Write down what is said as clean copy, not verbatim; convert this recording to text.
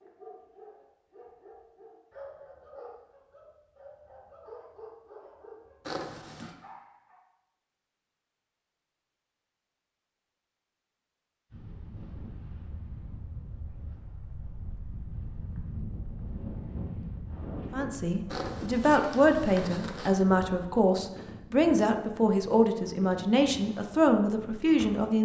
Fancy, the devout word-painter, as a matter of course, brings out before his auditor's imagination a throne with a profusion of the